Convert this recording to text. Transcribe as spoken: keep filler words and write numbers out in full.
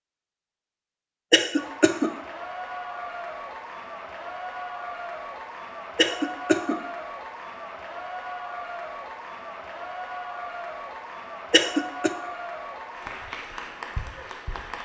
(no speech)